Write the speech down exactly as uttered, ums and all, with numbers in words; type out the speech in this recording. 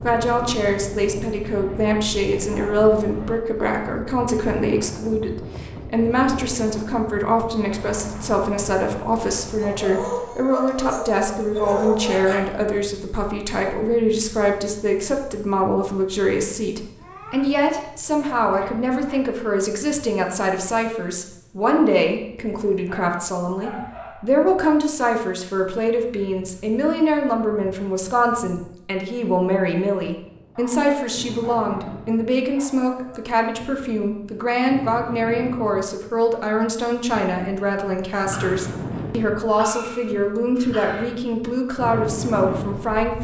Fragile chairs, lace petticoat, lampshades, and irrelevant bric-a-brac are consequently excluded, and the master's sense of comfort often expresses itself in a set of office furniture, a roller-top desk, a revolving chair, and others of the puffy type already described as the accepted model of a luxurious seat. And yet, somehow, I could never think of her as existing outside of Cypher's. One day, concluded Kraft solemnly, there will come to Cypher's for a plate of beans a millionaire lumberman from Wisconsin, and he will marry Millie. In Cypher's she belonged, in the bacon smoke, the cabbage perfume, the grand Wagnerian chorus of hurled ironstone china and rattling casters. Her colossal figure loomed through that reeking blue cloud of smoke from frying